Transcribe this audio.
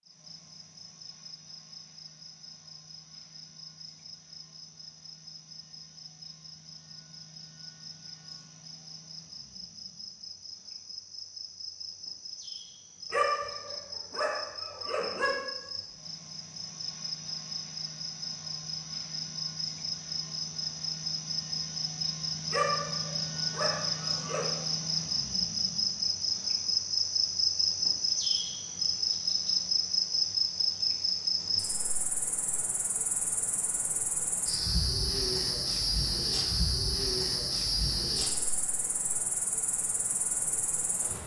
(no speech)